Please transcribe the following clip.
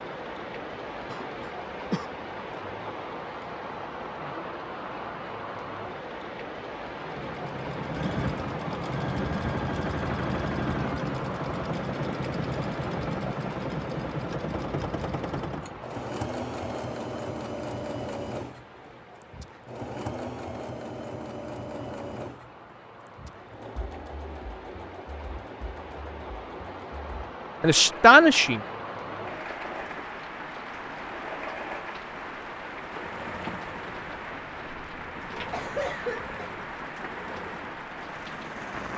And astonishing.